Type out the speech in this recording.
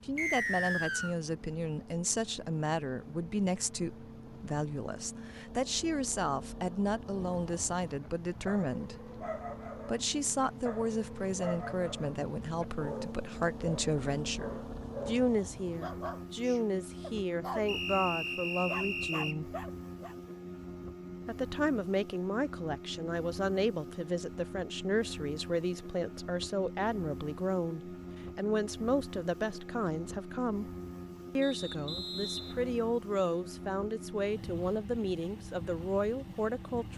She knew that Madame Ratignolle's opinion in such a matter would be next to valueless, that she herself had not alone decided but determined. But she sought the words of praise and encouragement that would help her to put heart into a venture. June is here. June is here. Thank God for lovely June. At the time of making my collection, I was unable to visit the French nurseries where these plants are so admirably grown, and whence most of the best kinds have come. Years ago, this pretty old rose found its way to one of the meetings of the Royal Horticultural